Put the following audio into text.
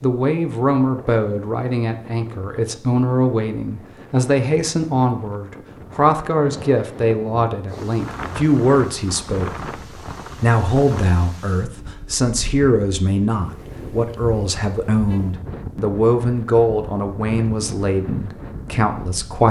The wave roamer bode, riding at anchor, its owner awaiting. As they hasten onward, Hrothgar's gift they lauded at length. Few words he spoke. Now hold thou, earth, since heroes may not what earls have owned. The woven gold on a wain was laden, countless,